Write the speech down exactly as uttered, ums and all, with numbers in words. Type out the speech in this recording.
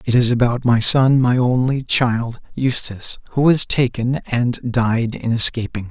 It is about my son, my only child, Eustace, who was taken and died in escaping.